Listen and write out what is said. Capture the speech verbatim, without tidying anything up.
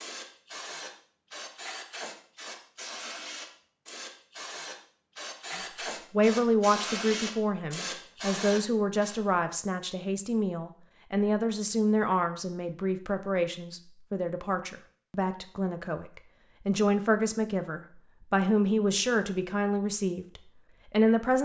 Waverley watched the group before him, as those who were just arrived snatched a hasty meal, and the others assumed their arms and made brief preparations for their departure back to Glennaquoich, and joined Fergus Mac Ivor, by whom he was sure to be kindly received, and in the presence